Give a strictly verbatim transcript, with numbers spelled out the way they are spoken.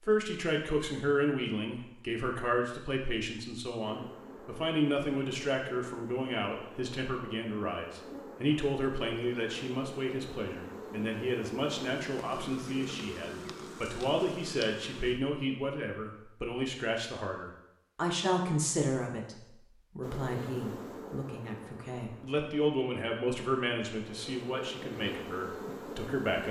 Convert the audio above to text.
First he tried coaxing her and wheedling, gave her cards to play patience and so on, but finding nothing would distract her from going out, his temper began to rise, and he told her plainly that she must wait his pleasure, and that he had as much natural obstinacy as she had. But to all that he said she paid no heed whatever, but only scratched the harder. "I shall consider of it," replied he, looking at Fouquet. Let the old woman have most of her management to see what she could make of her, took her back